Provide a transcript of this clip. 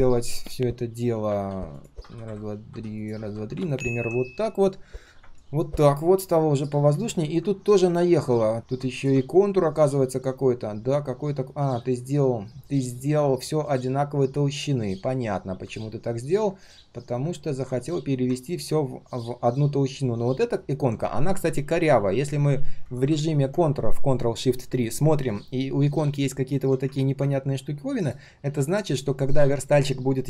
Делать все это дело. Раз, два, три, например, вот так вот. Вот так вот стало уже повоздушнее. И тут тоже наехало. Тут еще и контур оказывается какой-то. Да, какой-то... А, ты сделал все одинаковой толщины. Понятно, почему ты так сделал. Потому что захотел перевести все в одну толщину. Но вот эта иконка, она, кстати, корявая. Если мы в режиме контура, в Ctrl-Shift-3 смотрим, и у иконки есть какие-то вот такие непонятные штуковины, это значит, что когда верстальщик будет